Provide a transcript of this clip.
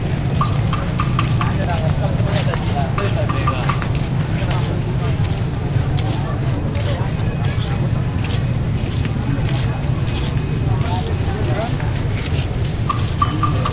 (no speech)